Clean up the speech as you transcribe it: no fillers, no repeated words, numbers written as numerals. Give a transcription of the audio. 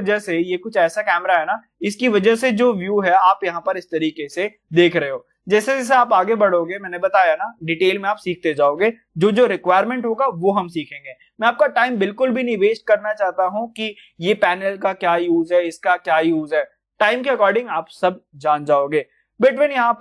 जैसे ये कुछ ऐसा कैमरा है ना, इसकी वजह से जो व्यू है आप यहाँ पर इस तरीके से देख रहे हो। जैसे जैसे आप आगे बढ़ोगे, मैंने बताया ना, डिटेल में आप सीखते जाओगे, जो जो रिक्वायरमेंट होगा वो हम सीखेंगे। मैं आपका टाइम बिल्कुल भी नहीं वेस्ट करना चाहता हूं कि ये पैनल का क्या यूज है, इसका क्या यूज है। टाइम के अकॉर्डिंग आप सब जान जाओगे। बट व्हेन यहाँ